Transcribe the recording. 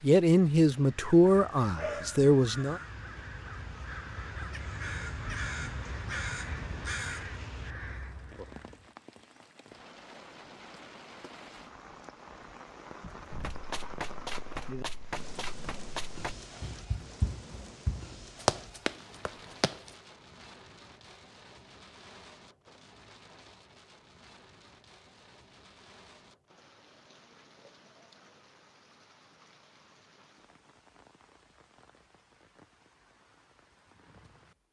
Yet in his mature eyes there was not.